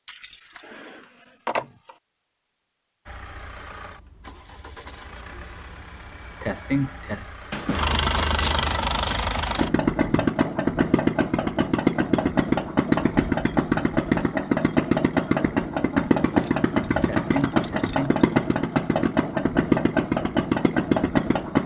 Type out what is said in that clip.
Testing, test.